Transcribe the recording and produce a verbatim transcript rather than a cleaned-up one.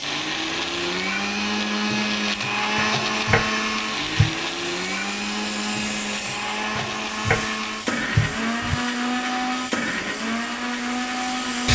(no speech)